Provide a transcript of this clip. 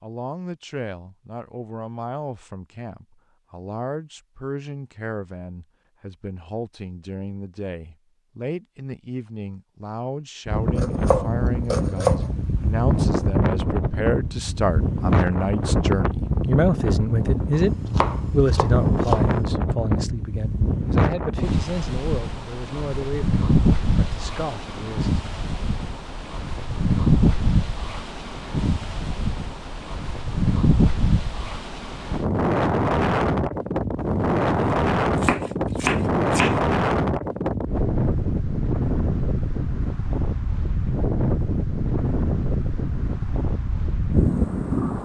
Along the trail, not over a mile from camp, a large Persian caravan has been halting during the day. Late in the evening, loud shouting and firing of guns announces them as prepared to start on their night's journey. Your mouth isn't with it, is it? Willis did not reply and was falling asleep again. Because I had but 50 cents in the world, there was no other way but to scoff at Willis.